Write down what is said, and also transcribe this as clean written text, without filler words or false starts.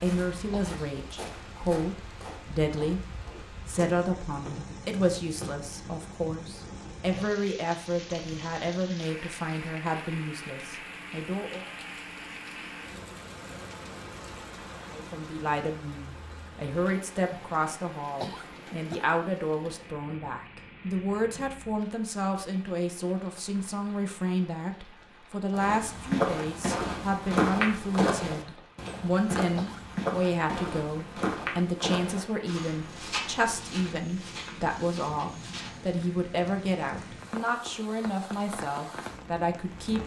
A merciless rage, cold, deadly, settled upon him. It was useless, of course. Every effort that he had ever made to find her had been useless. A door opened from the lighted room. A hurried step crossed the hall, and the outer door was thrown back. The words had formed themselves into a sort of sing-song refrain that, for the last few days, had been running through his head. Once in, where he had to go, and the chances were even, just even, that was all, that he would ever get out. I'm not sure enough myself that I could keep